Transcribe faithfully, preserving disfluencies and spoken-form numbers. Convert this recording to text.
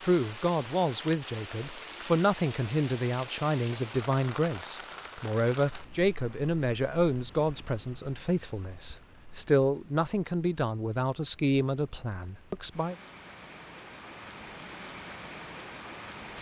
True, God was with Jacob, for nothing can hinder the outshinings of divine grace. Moreover, Jacob in a measure owns God's presence and faithfulness. Still, nothing can be done without a scheme and a plan. Looks by